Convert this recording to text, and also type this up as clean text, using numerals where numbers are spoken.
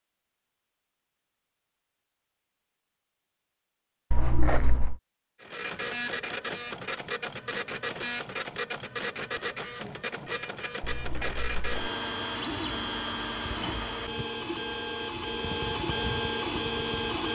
(no speech)